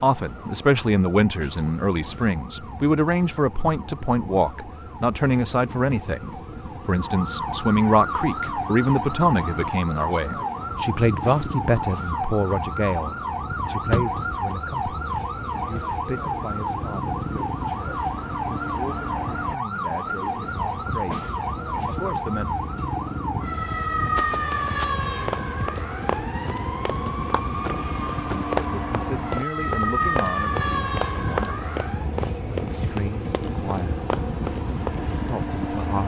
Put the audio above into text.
Often, especially in the winters and early springs, we would arrange for a point-to-point walk, not turning aside for anything. For instance, swimming Rock Creek, or even the Potomac if it came in our way. She played vastly better than poor Roger Gale, and she played to an accompaniment. He was forbidden by his father to go to church, and the organ and singing there drove him half crazy. Of course, the men... would consist merely in looking on at the feet of someone else. But the strains of the choir stopped into harmony.